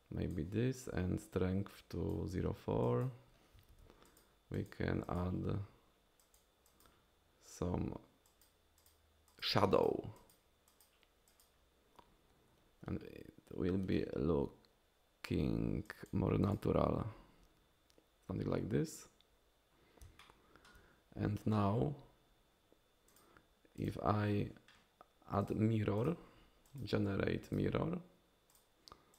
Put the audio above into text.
maybe this, and strength to 0.4. We can add some shadow, and it will be looking more natural, something like this. And now if I add mirror, generate mirror,